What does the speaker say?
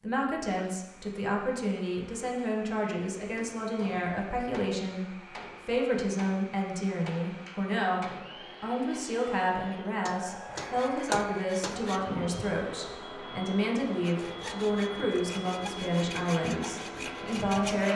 The malcontents took the opportunity to send home charges against Laudonnière of peculation, favoritism, and tyranny. Corneille, armed with steel cap and cuirass, held his arquebus to Laudonnière's throat, and demanded leave to board a cruise among the Spanish islands. Involuntary